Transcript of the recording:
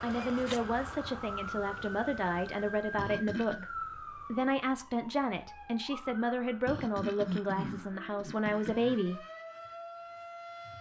I never knew there was such a thing until after Mother died and I read about it in a book. Then I asked Aunt Janet, and she said Mother had broken all the looking glasses in the house when I was a baby.